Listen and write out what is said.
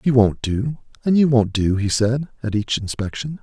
"You won't do, and you won't do," he said at each inspection.